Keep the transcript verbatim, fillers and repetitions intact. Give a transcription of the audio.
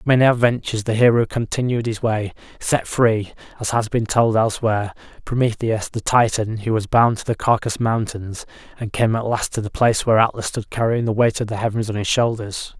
Many adventures the hero continued his way, set free, as has been told elsewhere. Prometheus, the Titan, who was bound to the Caucasus Mountains, and came at last to the place where Atlas stood carrying the weight of the heavens on his shoulders.